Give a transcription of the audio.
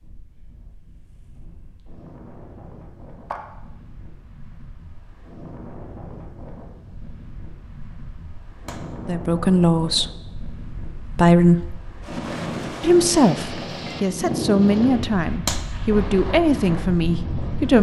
Their broken laws. Byron. Himself. He has said so many a time. He would do anything for me. You don't